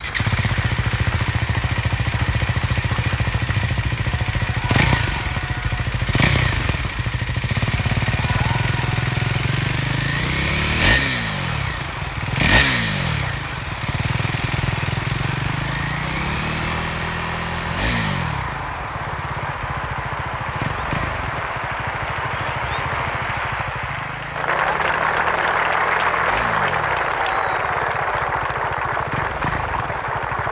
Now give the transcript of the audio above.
(no speech)